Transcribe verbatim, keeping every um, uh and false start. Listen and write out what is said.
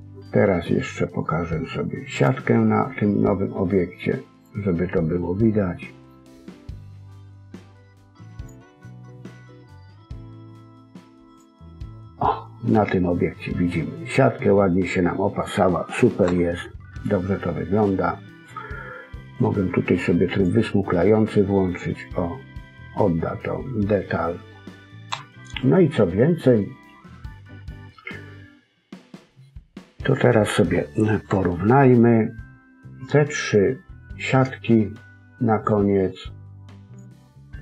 Teraz jeszcze pokażę sobie siatkę na tym nowym obiekcie, żeby to było widać. O, na tym obiekcie widzimy siatkę, ładnie się nam opasała, super jest, dobrze to wygląda. Mogę tutaj sobie tryb wysmuklający włączyć, o, odda to detal. No i co więcej, to teraz sobie porównajmy te trzy siatki na koniec.